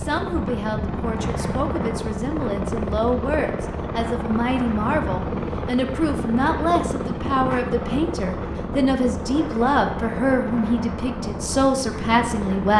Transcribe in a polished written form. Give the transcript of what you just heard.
Some who beheld the portrait spoke of its resemblance in low words, as of a mighty marvel, and a proof not less of the power of the painter than of his deep love for her whom he depicted so surpassingly well.